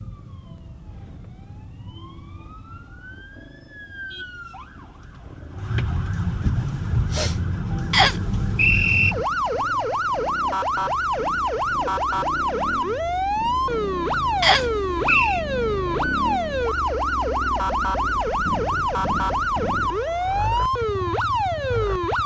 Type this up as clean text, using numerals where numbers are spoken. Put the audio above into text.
(no speech)